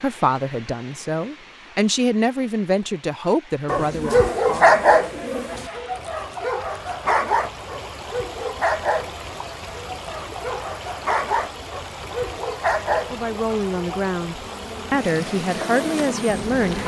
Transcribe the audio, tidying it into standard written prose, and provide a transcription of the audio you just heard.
Her father had done so, and she had never even ventured to hope that her brother would. By rolling on the ground. He had hardly as yet learned how